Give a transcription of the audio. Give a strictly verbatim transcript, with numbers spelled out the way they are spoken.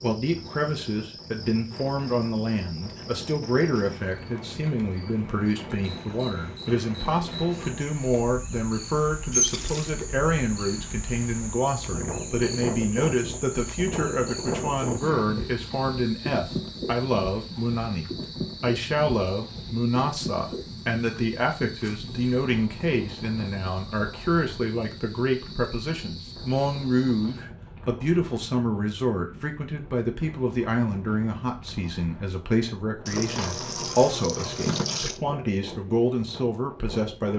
While deep crevices had been formed on the land, a still greater effect had seemingly been produced beneath the water. It is impossible to do more than refer to the supposed Aryan roots contained in the glossary, but it may be noticed that the future of the Quichuan verb is formed in f, I love Munani, I shall love Munasa, and that the affixes denoting case in the noun are curiously like the Greek prepositions. Montrouge, a beautiful summer resort frequented by the people of the island during the hot season as a place of recreation, also escaped. The quantities of gold and silver possessed by the